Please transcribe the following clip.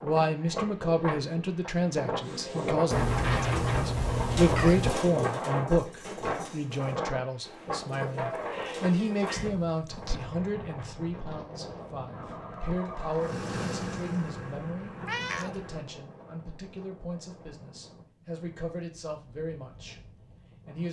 Why, Mr. Micawber has entered the transactions, he calls them transactions, with great form in a book, rejoined Traddles, smiling, and he makes the amount 103 pounds 5, paired power of concentrating his memory and attention on particular points of business has recovered itself very much, and he is